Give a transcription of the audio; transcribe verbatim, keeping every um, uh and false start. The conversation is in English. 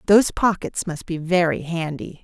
Those pockets must be very handy.